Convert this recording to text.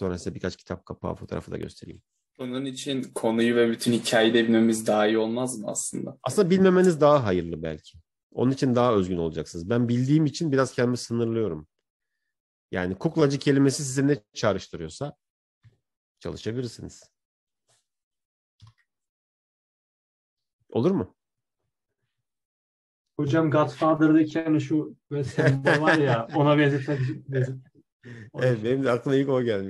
Sonra size birkaç kitap kapağı fotoğrafı da göstereyim. Bunun için konuyu ve bütün hikayeyi de bilmemiz daha iyi olmaz mı aslında? Aslında bilmemeniz daha hayırlı belki. Onun için daha özgün olacaksınız. Ben bildiğim için biraz kendimi sınırlıyorum. Yani kuklacı kelimesi size ne çağrıştırıyorsa çalışabilirsiniz. Olur mu? Hocam Godfather'daki hani şu sembol var ya ona benzetmek. Evet, benim de aklıma ilk o geldi.